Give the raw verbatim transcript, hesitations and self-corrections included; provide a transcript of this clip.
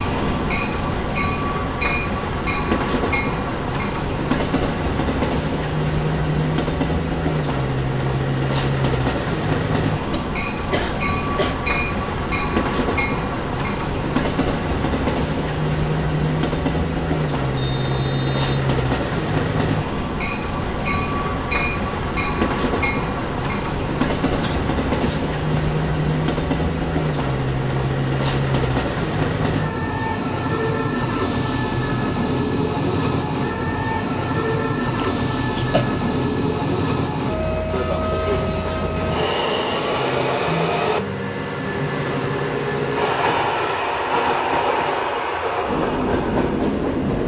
Sorry about that.